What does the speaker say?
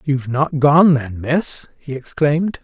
"You've not gone then, miss?" he exclaimed.